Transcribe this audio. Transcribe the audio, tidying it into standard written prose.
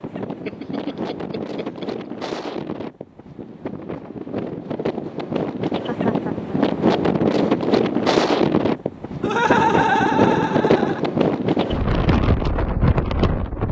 (no speech)